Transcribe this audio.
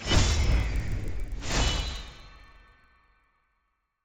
(no speech)